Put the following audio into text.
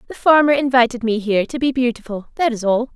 The farmer invited me here to be beautiful, that is all.